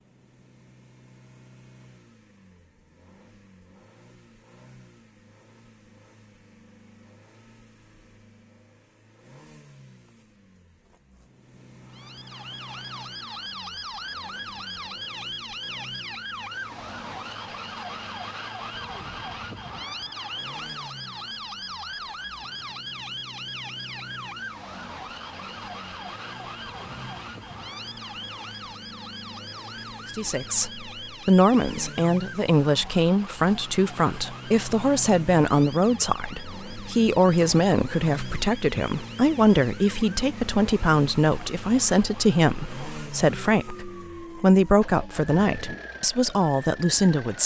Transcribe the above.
The Normans and the English came front to front. If the horse had been on the roadside, he or his men could have protected him. I wonder if he'd take a 20-pound note if I sent it to him, said Frank, when they broke up for the night. This was all that Lucinda would